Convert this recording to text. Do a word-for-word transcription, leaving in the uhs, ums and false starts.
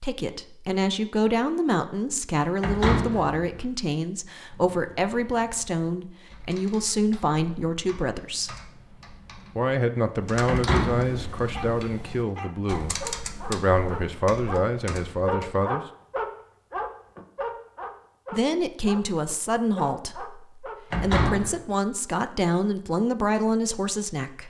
Take it, and as you go down the mountain, scatter a little of the water it contains over every black stone, and you will soon find your two brothers. Why had not the brown of his eyes crushed out and killed the blue? For brown were his father's eyes and his father's father's. Then it came to a sudden halt, and the prince at once got down and flung the bridle on his horse's neck.